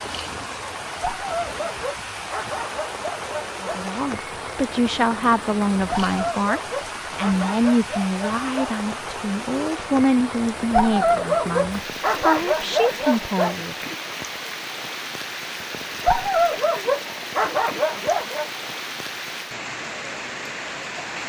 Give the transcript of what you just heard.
Well, but you shall have the loan of my horse, and then you can ride on it to an old woman who is a neighbor of mine. Perhaps she can tell you.